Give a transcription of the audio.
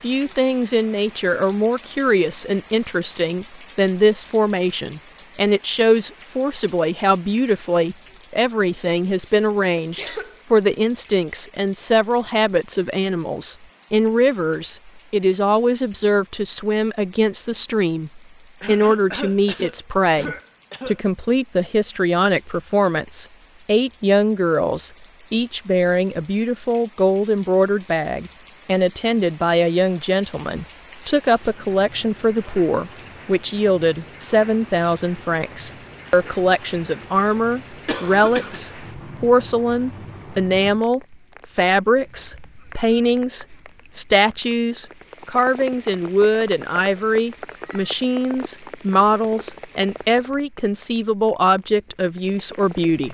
Few things in nature are more curious and interesting than this formation, and it shows forcibly how beautifully everything has been arranged for the instincts and several habits of animals. In rivers, it is always observed to swim against the stream in order to meet its prey. To complete the histrionic performance, 8 young girls, each bearing a beautiful gold-embroidered bag and attended by a young gentleman, took up a collection for the poor, which yielded 7,000 francs. There are collections of armor, relics, porcelain, enamel, fabrics, paintings, statues, carvings in wood and ivory, machines, models, and every conceivable object of use or beauty.